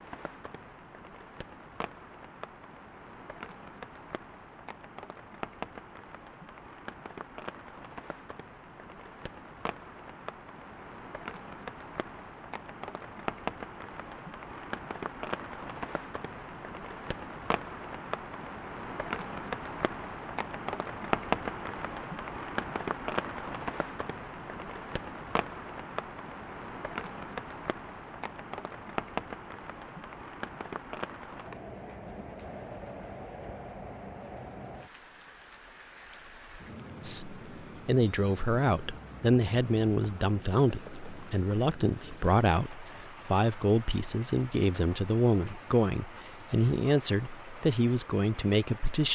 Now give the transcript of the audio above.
And they drove her out. Then the headman was dumbfounded, and reluctantly brought out 5 gold pieces and gave them to the woman, going, and he answered that he was going to make a petition